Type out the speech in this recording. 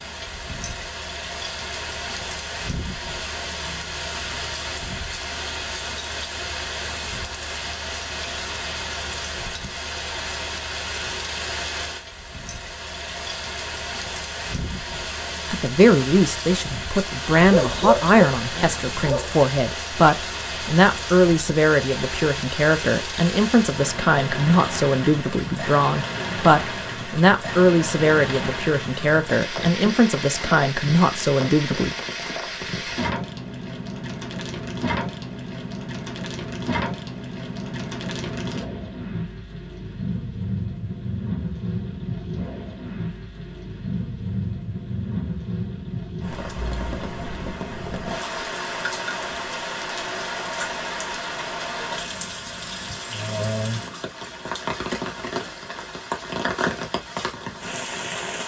At the very least, they should have put the brand of a hot iron on Hester Prynne's forehead, but in that early severity of the Puritan character, an inference of this kind could not so indubitably be drawn.